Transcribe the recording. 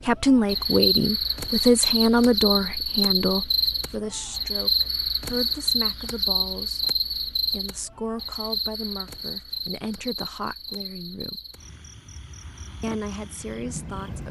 Captain Lake, waiting, with his hand on the door handle for the stroke, heard the smack of the balls and the score called by the marker and entered the hot, glaring room. And I had serious thoughts of